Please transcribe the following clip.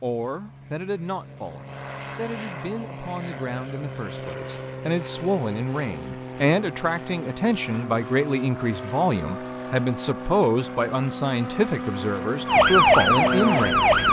or that it had not fallen, that it had been upon the ground in the first place, and had swollen in rain, and, attracting attention by greatly increased volume, had been supposed by unscientific observers to have fallen in rain.